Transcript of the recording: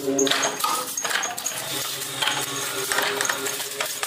(no speech)